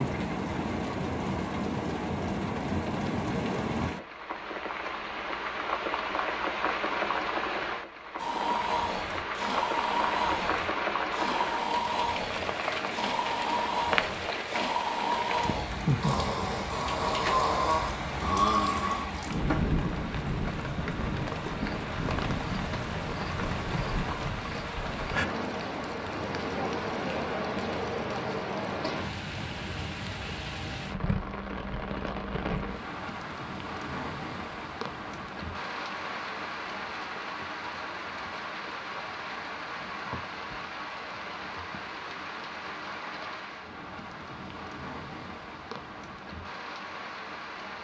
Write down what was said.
(no speech)